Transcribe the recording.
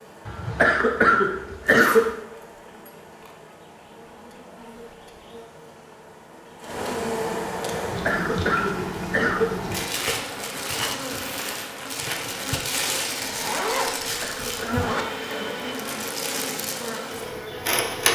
(no speech)